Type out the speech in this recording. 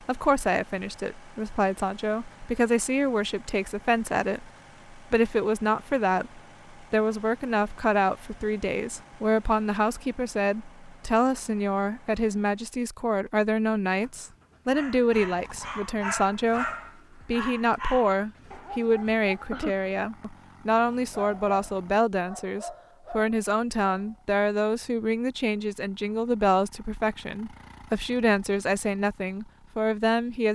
Of course I have finished it, replied Sancho, because I see your worship takes offence at it. But if it was not for that, there was work enough cut out for 3 days. Whereupon the housekeeper said, Tell us, señor, at his majesty's court are there no knights? Let him do what he likes, returned Sancho. Be he not poor, he would marry Quiteria, not only sword but also bell dancers, for in his own town there are those who ring the changes and jingle the bells to perfection. Of shoe dancers I say nothing, for of them he has